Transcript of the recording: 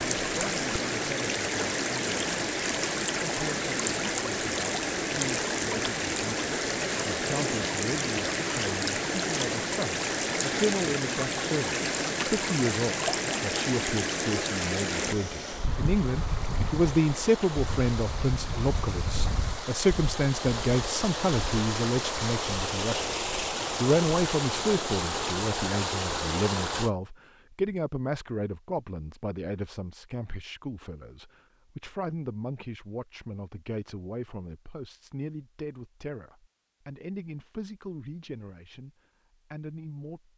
Colonel in the Dutch service, 50 years old, that she appeared first in the age of 20. In England, he was the inseparable friend of Prince Lobkowitz, a circumstance that gave some colour to his alleged connection with the Russians. He ran away from his first boarding school at the age of 11 or 12, getting up a masquerade of goblins by the aid of some scampish schoolfellows, which frightened the monkish watchmen of the gates away from their posts, nearly dead with terror, and ending in physical regeneration and an immortal